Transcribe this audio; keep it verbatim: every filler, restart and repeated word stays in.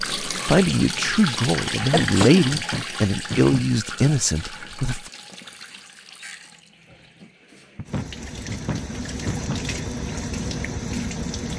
finding you a true gold, a married lady, and an ill-used innocent with a...